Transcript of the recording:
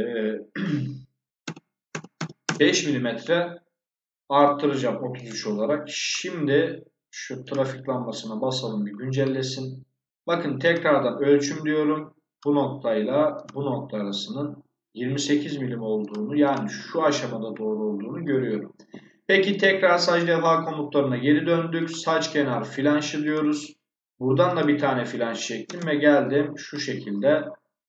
5 mm arttıracağım 33 olarak. Şimdi şu trafik lambasına basalım, bir güncellesin. Bakın tekrardan ölçüm diyorum. Bu noktayla bu nokta arasının 28 milim olduğunu, yani şu aşamada doğru olduğunu görüyorum. Peki tekrar saç levha komutlarına geri döndük. Saç kenar flanşı diyoruz. Buradan da bir tane flanş çektim ve geldim şu şekilde